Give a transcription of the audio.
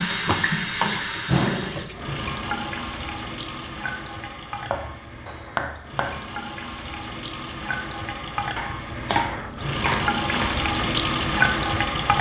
(no speech)